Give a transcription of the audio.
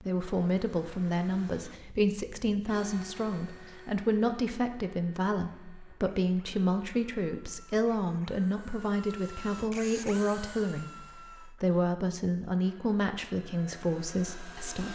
They were formidable from their numbers, being 16,000 strong, and were not defective in valour, but being tumultuary troops, ill-armed and not provided with cavalry or artillery. They were but an unequal match for the king's forces.